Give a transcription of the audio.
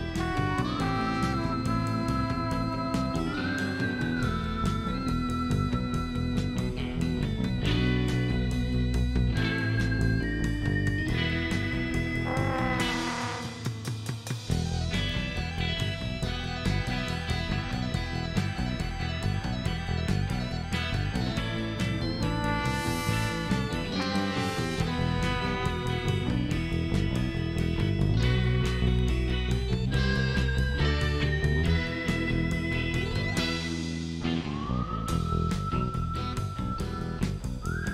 (no speech)